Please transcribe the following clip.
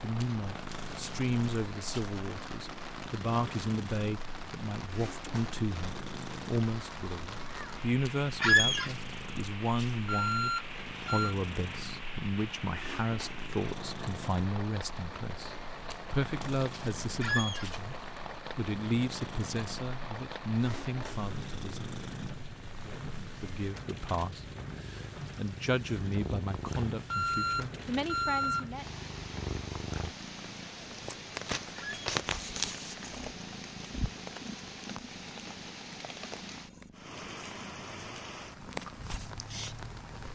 The moonlight streams over the silver waters. The bark is in the bay that might waft me to her, almost with a rush. The universe without her is one wide, hollow abyss in which my harassed thoughts can find no resting place. Perfect love has this advantage that it leaves the possessor of it nothing farther to desire. Forgive the past, and judge of me by my conduct in future. The many friends who met.